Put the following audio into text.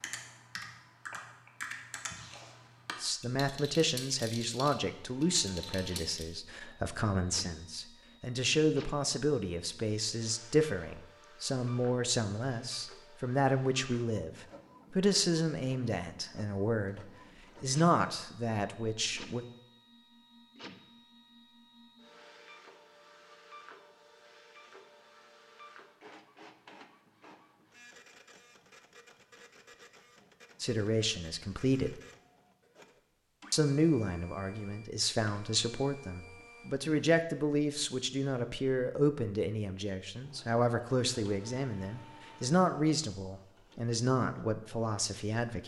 The mathematicians have used logic to loosen the prejudices of common sense and to show the possibility of spaces differing, some more, some less, from that in which we live. Criticism aimed at, in a word, is not that which consideration is completed. Some new line of argument is found to support them, but to reject the beliefs which do not appear open to any objections, however closely we examine them, is not reasonable and is not what philosophy advocates.